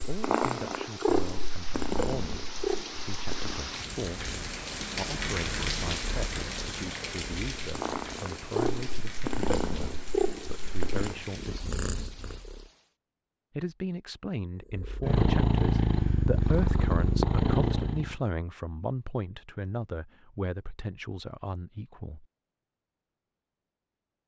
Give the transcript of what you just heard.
All induction coils and transformers, see chapter 24, are operated by tests produced through the ether from the primary to the secondary coil, but through very short distances. It has been explained in former chapters that earth currents are constantly flowing from one point to another where the potentials are unequal.